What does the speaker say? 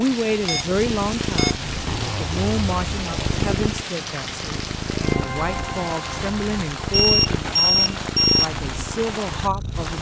We waited a very long time, the moon marching up the heavens steadfastly, and the white fog trembling in chords and columns like a silver harp of